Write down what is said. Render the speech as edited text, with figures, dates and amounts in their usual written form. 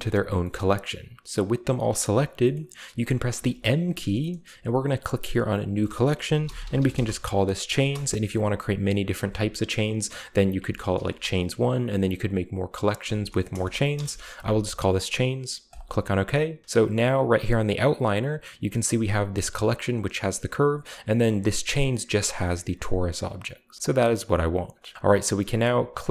to their own collection. So with them all selected, you can press the M key, and we're going to click here on a new collection, and we can just call this chains. And if you want to create many different types of chains, then you could call it like chains 1, and then you could make more collections with more chains. I will just call this chains. Click on OK. So now right here on the outliner, you can see we have this collection which has the curve, and then this chains just has the torus objects. So that is what I want. All right, so we can now click